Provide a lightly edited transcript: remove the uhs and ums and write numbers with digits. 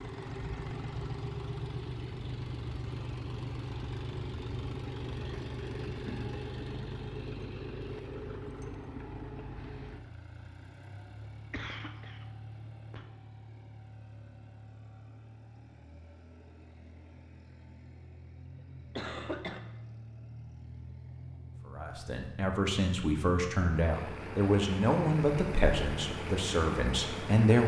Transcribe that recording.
And ever since we first turned out, there was no one but the peasants, the servants, and their